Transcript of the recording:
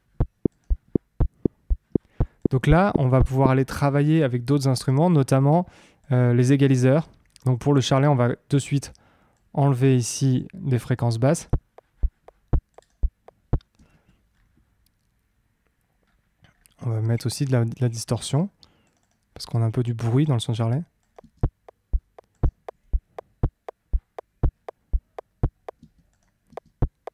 Donc là, on va pouvoir aller travailler avec d'autres instruments, notamment les égaliseurs. Donc pour le charlet, on va de suite enlever ici des fréquences basses. On va mettre aussi de la distorsion, parce qu'on a un peu du bruit dans le son de charlet.